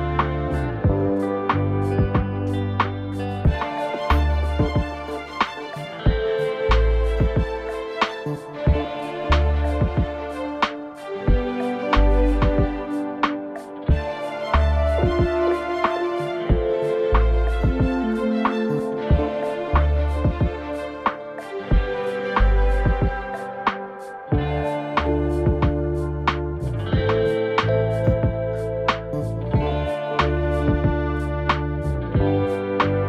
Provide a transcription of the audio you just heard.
(no speech)